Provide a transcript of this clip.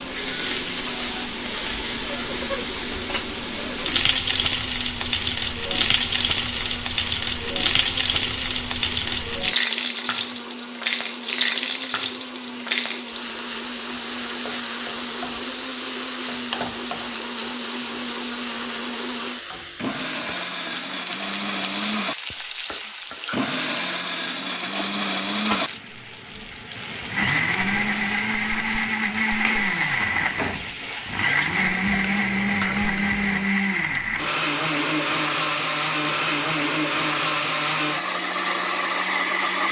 (no speech)